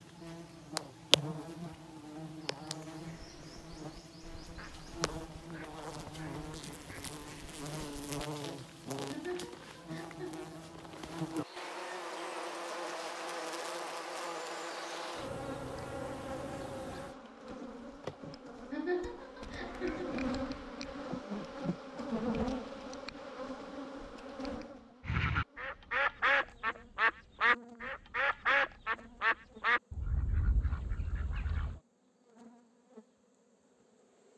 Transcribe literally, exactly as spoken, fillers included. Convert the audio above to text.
(no speech)